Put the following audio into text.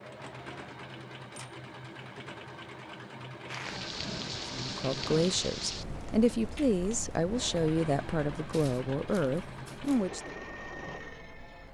Called glaciers. And if you please, I will show you that part of the globe, or Earth, in which